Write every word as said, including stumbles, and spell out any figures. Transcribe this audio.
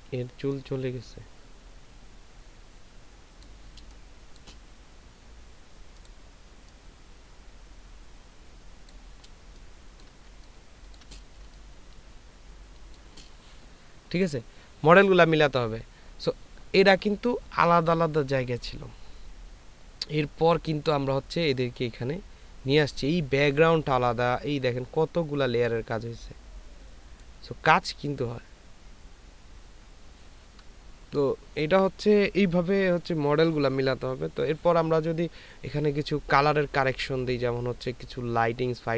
এর চুল চলে গেছে। ঠিক আছে, মডেলগুলো মিলাতে হবে। সো এরা কিন্তু আলাদা আলাদা জায়গায় ছিল। এরপর কিন্তু আমরা হচ্ছে এদেরকে এখানে নিয়ে আসছি। এই ব্যাকগ্রাউন্ড আলাদা, এই দেখেন কতগুলা লেয়ারের কাজ হয়েছে। সো কাজ কিন্তু হয়। তো এটা হচ্ছে এইভাবে হচ্ছে মডেলগুলো মিলাতে হবে। তো এরপর আমরা যদি এখানে কিছু কালারের কারেকশন দিই, যেমন হচ্ছে কিছু লাইটিংস